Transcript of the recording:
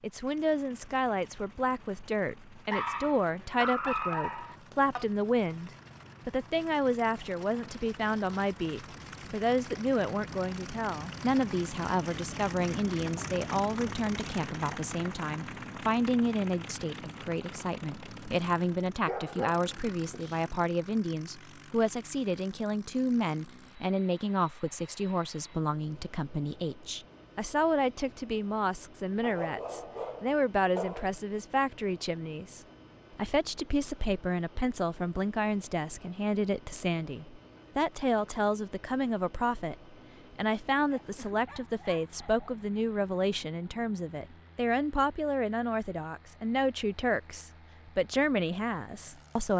Its windows and skylights were black with dirt, and its door, tied up with rope, flapped in the wind. But the thing I was after wasn't to be found on my beat, for those that knew it weren't going to tell. None of these, however, discovering Indians, they all returned to camp about the same time, finding it in a state of great excitement, it having been attacked a few hours previously by a party of Indians, who had succeeded in killing 2 men and in making off with 60 horses belonging to Company H. I saw what I took to be mosques and minarets, and they were about as impressive as factory chimneys. I fetched a piece of paper and a pencil from Blenkiron's desk and handed it to Sandy. That tale tells of the coming of a prophet, and I found that the Select of the Faith spoke of the new revelation in terms of it. They are unpopular and unorthodox, and no true Turks, but Germany has. Also,